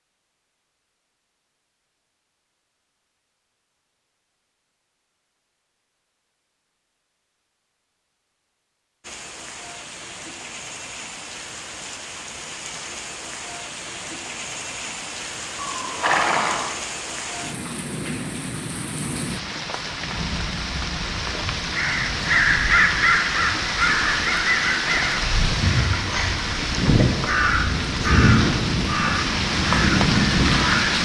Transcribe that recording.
(no speech)